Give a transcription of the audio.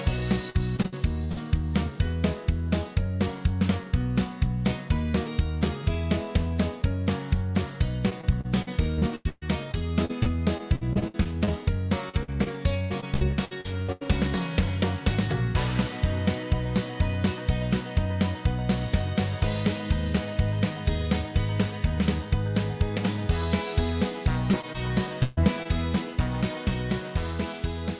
(no speech)